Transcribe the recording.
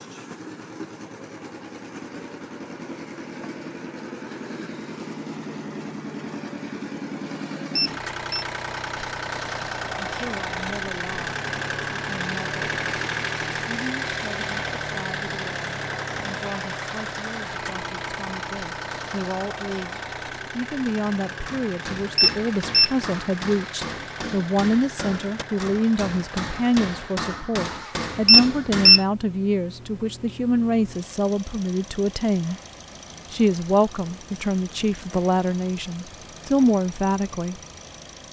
They were all aged, even beyond that period to which the oldest present had reached. The one in the center, who leaned on his companions for support, had numbered an amount of years to which the human race is seldom permitted to attain. "She is welcome," returned the chief of the latter nation, still more emphatically.